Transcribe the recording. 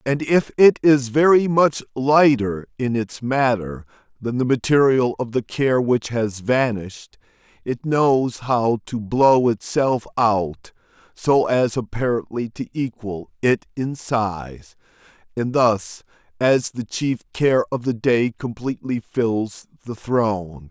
And if it is very much lighter in its matter than the material of the care which has vanished, it knows how to blow itself out so as apparently to equal it in size. And thus, as the chief care of the day completely fills the throne,